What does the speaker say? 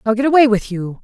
I'll get away with you.